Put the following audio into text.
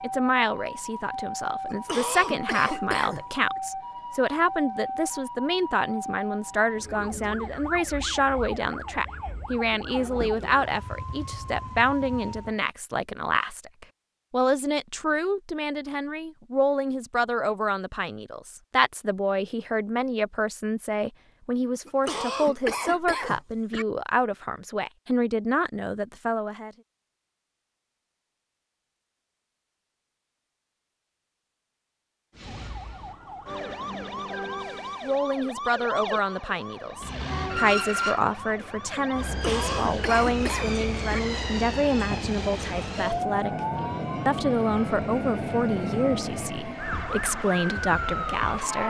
It's a mile race, he thought to himself, and it's the second half mile that counts. So it happened that this was the main thought in his mind when the starter's gong sounded and the racers shot away down the track. He ran easily without effort, each step bounding into the next like an elastic. "Well, isn't it true?" demanded Henry, rolling his brother over on the pine needles. That's the boy, he heard many a person say, when he was forced to hold his silver cup in view out of harm's way. Henry did not know that the fellow ahead rolling his brother over on the pine needles. Prizes were offered for tennis, baseball, rowing, swimming, running, and every imaginable type of athletic field. Left it alone for over 40 years, you see, explained Dr. McAllister.